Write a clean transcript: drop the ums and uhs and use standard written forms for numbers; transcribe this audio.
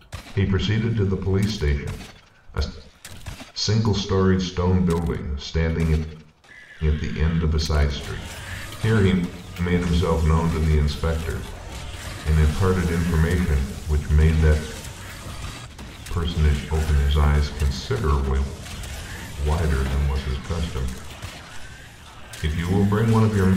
He proceeded to the police station, a single-storied stone building standing at the end of a side street. Here he made himself known to the inspector and imparted information which made that personage open his eyes considerably wider than was his custom. If you will bring one of your